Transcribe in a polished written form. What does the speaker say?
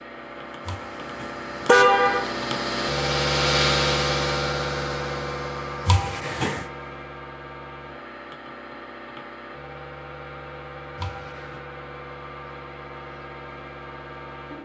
(no speech)